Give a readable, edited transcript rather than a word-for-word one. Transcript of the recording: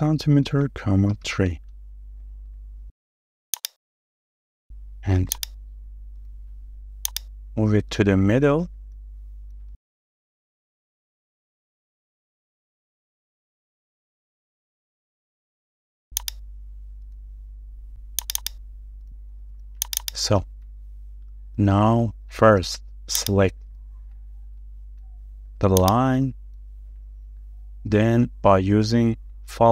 centimeter, 3. And move it to the middle. So now first select the line, then by using